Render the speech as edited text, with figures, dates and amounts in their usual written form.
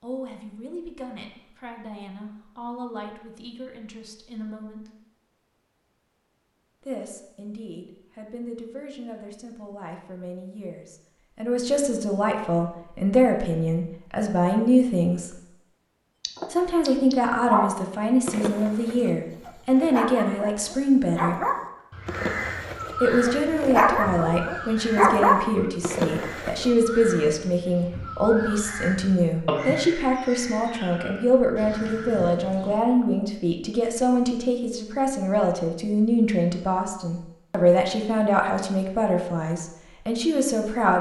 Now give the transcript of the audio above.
"Oh, have you really begun it?" cried Diana, all alight with eager interest in a moment. This, indeed, had been the diversion of their simple life for many years, and was just as delightful, in their opinion, as buying new things. "Sometimes I think that autumn is the finest season of the year, and then again I like spring better." It was generally at twilight, when she was getting Peter to sleep, that she was busiest making old beasts into new. Then she packed her small trunk, and Gilbert ran to the village on glad and winged feet to get someone to take his depressing relative to the noon train to Boston. However, that she found out how to make butterflies, and she was so proud